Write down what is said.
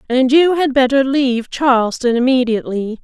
and you had better leave Charleston immediately.